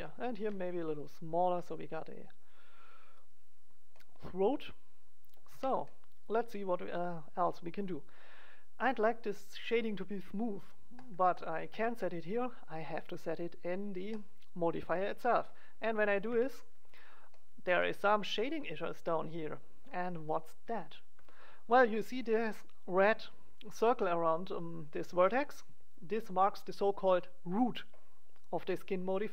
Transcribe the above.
Yeah, and here maybe a little smaller, so we got a throat. So let's see what else we can do. I'd like this shading to be smooth, but I can't set it here. I have to set it in the modifier itself. And when I do this, there is some shading issues down here. And what's that? Well, you see this red circle around this vertex. This marks the so-called root of the skin modifier.